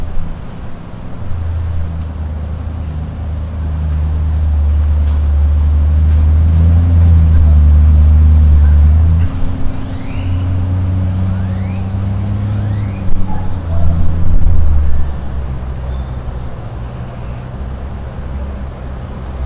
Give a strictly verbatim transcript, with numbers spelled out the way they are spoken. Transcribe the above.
(no speech)